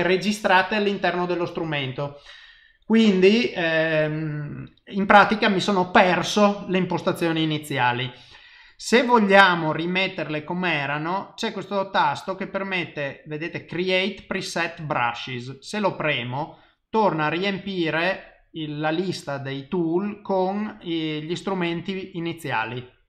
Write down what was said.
registrate all'interno dello strumento. Quindi in pratica mi sono perso le impostazioni iniziali. Se vogliamo rimetterle come erano, c'è questo tasto che permette, vedete, Create Preset Brushes. Se lo premo, torna a riempire la lista dei tool con gli strumenti iniziali.